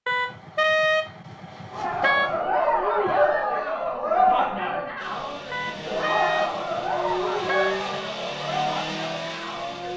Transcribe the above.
(no speech)